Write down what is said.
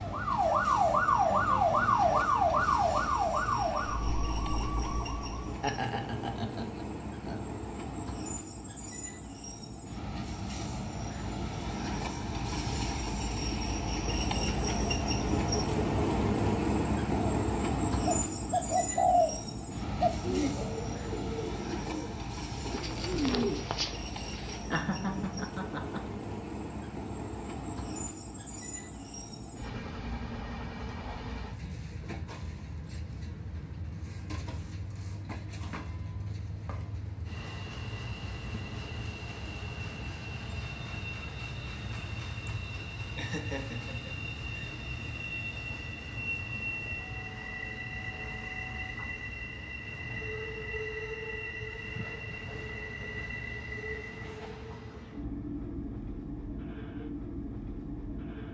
(no speech)